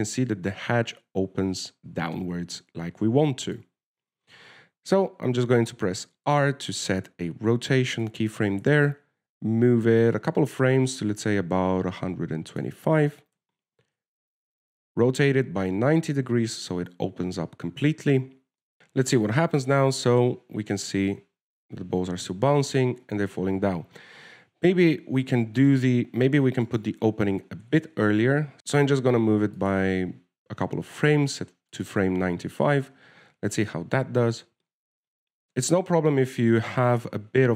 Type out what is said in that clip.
can see that the hedge opens downwards like we want to. So I'm just going to press R to set a rotation keyframe there, move it a couple of frames to, let's say, about 125, rotate it by 90 degrees so it opens up completely. Let's see what happens now. So we can see the balls are still bouncing and they're falling down. Maybe we can put the opening a bit earlier. So I'm just going to move it by a couple of frames to frame 95. Let's see how that does. It's no problem if you have a bit of